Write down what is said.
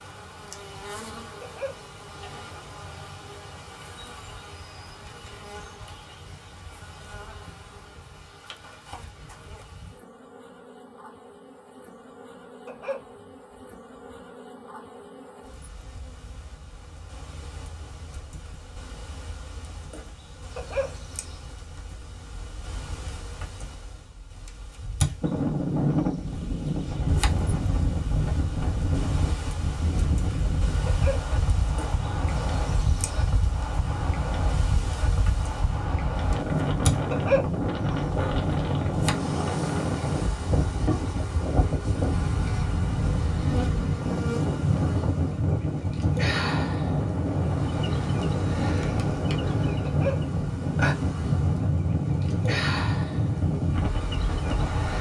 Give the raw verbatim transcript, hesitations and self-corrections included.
(no speech)